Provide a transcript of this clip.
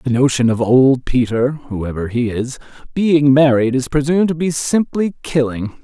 The notion of old Peter, whoever he is, being married is presumed to be simply killing.